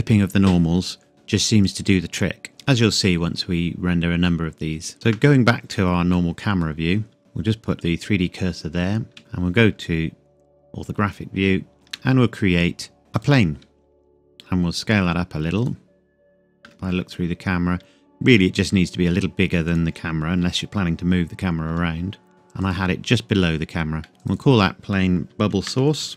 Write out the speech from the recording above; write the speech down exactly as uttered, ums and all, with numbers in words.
Skipping of the normals just seems to do the trick, as you'll see once we render a number of these. So going back to our normal camera view, we'll just put the three D cursor there, and we'll go to orthographic view, and we'll create a plane. And we'll scale that up a little. If I look through the camera, really it just needs to be a little bigger than the camera, unless you're planning to move the camera around. And I had it just below the camera. We'll call that plane bubble source.